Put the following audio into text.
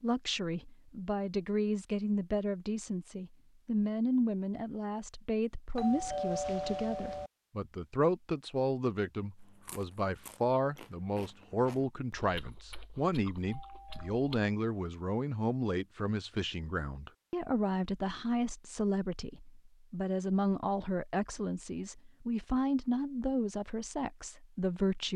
luxury, by degrees getting the better of decency, the men and women at last bathed promiscuously together. But the throat that swallowed the victim was by far the most horrible contrivance. One evening, the old angler was rowing home late from his fishing ground. He arrived at the highest celebrity, but as among all her excellencies, we find not those of her sex, the virtue